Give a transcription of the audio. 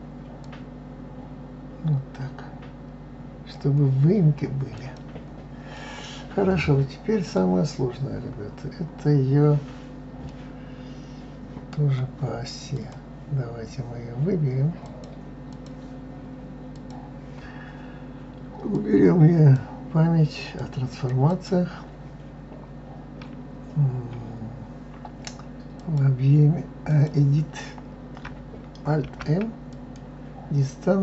Вот так. Чтобы выемки были. Хорошо, теперь самое сложное, ребята. Это ее тоже по оси. Давайте мы ее выберем. Уберем ее память о трансформациях. В объеме Edit Alt-M. Дистанция.